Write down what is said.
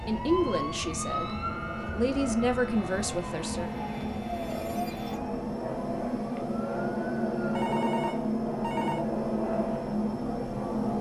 In England, she said, ladies never converse with their servants.